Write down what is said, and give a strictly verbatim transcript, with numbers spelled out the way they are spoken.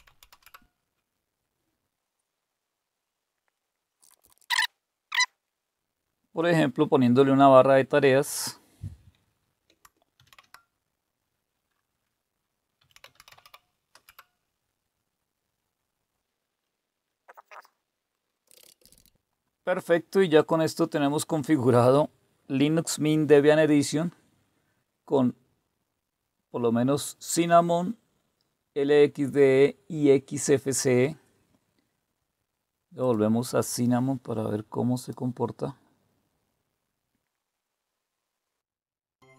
Por ejemplo, poniéndole una barra de tareas. Perfecto, y ya con esto tenemos configurado Linux Mint Debian Edition con por lo menos Cinnamon, L X D E y X F C E. Ya volvemos a Cinnamon para ver cómo se comporta.